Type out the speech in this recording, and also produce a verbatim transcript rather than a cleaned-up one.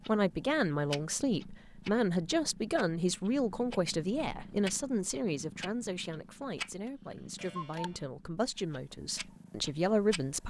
When I began my long sleep, man had just begun his real conquest of the air in a sudden series of transoceanic flights in airplanes driven by internal combustion motors. A bunch of yellow ribbons